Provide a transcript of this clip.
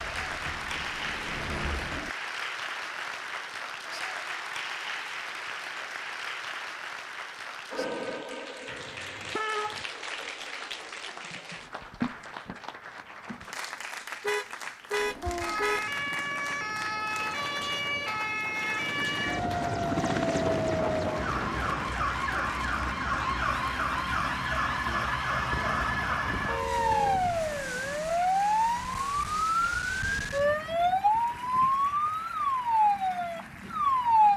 (no speech)